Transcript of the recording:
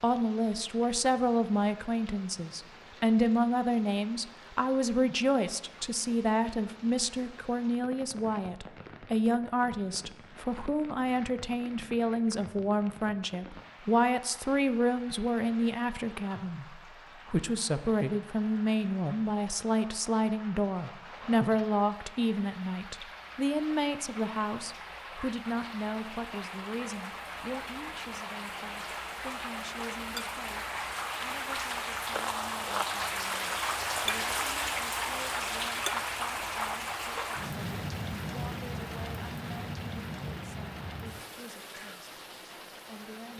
On the list were several of my acquaintances, and among other names, I was rejoiced to see that of Mr. Cornelius Wyatt, a young artist for whom I entertained feelings of warm friendship. Wyatt's 3 rooms were in the after cabin, which was separated from the main one by a slight sliding door, never locked even at night. The inmates of the house, who did not know what was the reason, were anxious about her, thinking she was indisposed.